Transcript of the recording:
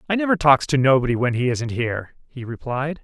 "I never talks to nobody when he isn't here," he replied.